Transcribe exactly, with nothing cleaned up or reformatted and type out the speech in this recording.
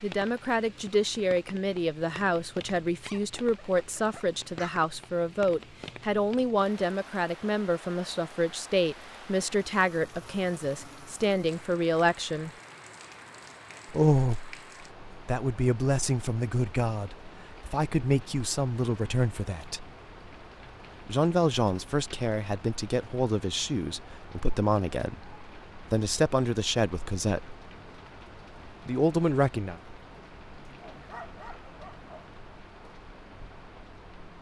The Democratic Judiciary Committee of the House, which had refused to report suffrage to the House for a vote, had only one Democratic member from a suffrage state, Mister Taggart of Kansas, standing for re-election. Oh, that would be a blessing from the good God, if I could make you some little return for that. Jean Valjean's first care had been to get hold of his shoes and put them on again, then to step under the shed with Cosette. The old woman recognized